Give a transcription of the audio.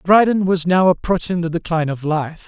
Dryden was now approaching the decline of life.